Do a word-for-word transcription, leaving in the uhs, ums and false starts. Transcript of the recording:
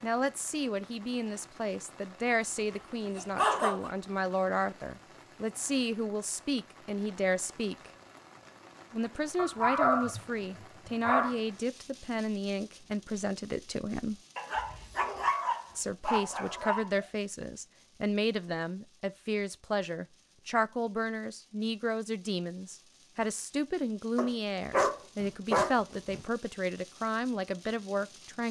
Now let's see what he be in this place, that dare say the queen is not true unto my lord Arthur. Let's see who will speak, and he dare speak. When the prisoner's right arm was free, Thénardier dipped the pen in the ink and presented it to him. Or paste which covered their faces, and made of them, at Fear's pleasure, charcoal burners, negroes, or demons, had a stupid and gloomy air, and it could be felt that they perpetrated a crime like a bit of work tranquil.